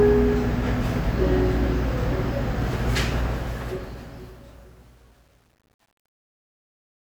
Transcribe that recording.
(no speech)